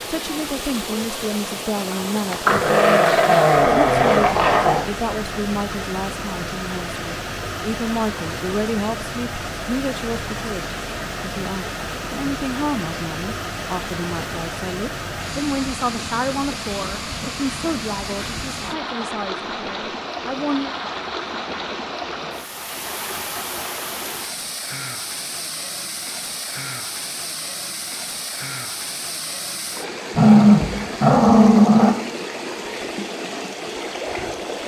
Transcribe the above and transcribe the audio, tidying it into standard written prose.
Such a little thing for Mr. and Mrs. Darling and Nana to look but not so little, if that was to be Michael's last night in the nursery. Even Michael, already half asleep, knew that she was prepared. But he asked, anything harm us, Nanny? After the night light faded. Then when he saw the shadow on the floor, looking so draggled, he was frightfully sorry for her. I wonder...